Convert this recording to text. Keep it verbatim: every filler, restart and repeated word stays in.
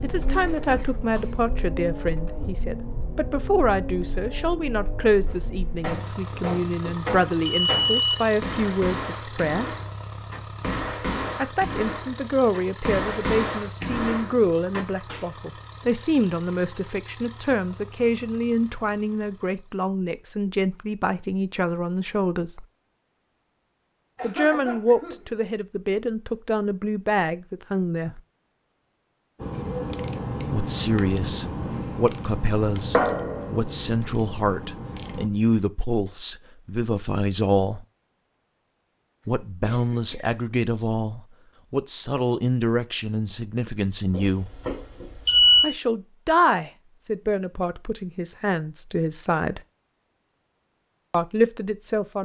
"It is time that I took my departure, dear friend," he said. "But before I do so, shall we not close this evening of sweet communion and brotherly intercourse by a few words of prayer?" At that instant the girl reappeared with a basin of steaming gruel and a black bottle. They seemed on the most affectionate terms, occasionally entwining their great long necks and gently biting each other on the shoulders. The German walked to the head of the bed and took down a blue bag that hung there. "What Sirius, what Capellas, what central heart, and you the pulse, vivifies all? What boundless aggregate of all, what subtle indirection and significance in you?" "I shall die," said Bonaparte, putting his hands to his side. Bonaparte lifted itself on